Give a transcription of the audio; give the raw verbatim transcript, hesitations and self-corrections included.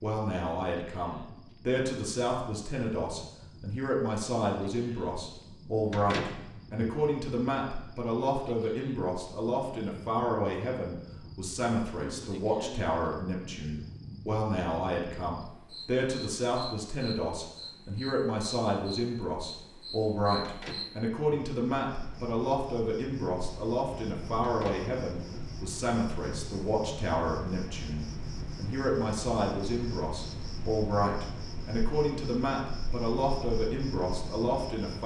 Well now, I had come. There to the south was Tenedos, and here at my side was Imbros. All right, and according to the map, but aloft over Imbros, aloft in a faraway heaven, was Samothrace, the watchtower of Neptune. Well now, I had come. There to the south was Tenedos, and here at my side was Imbros. All right, and according to the map, but aloft over Imbros, aloft in a faraway heaven, was Samothrace, the watchtower of Neptune. And here at my side was Imbros. All right, and according to the map, but aloft over Imbros, aloft in a